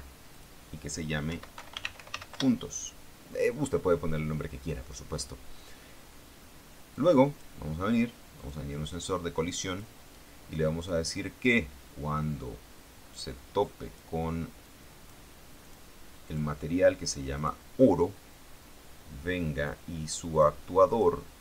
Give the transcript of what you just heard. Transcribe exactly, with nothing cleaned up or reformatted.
y que se llame puntos. Eh, usted puede poner el nombre que quiera, por supuesto. Luego vamos a venir, vamos a añadir un sensor de colisión y le vamos a decir que cuando se tope con el material que se llama oro, venga y su actuador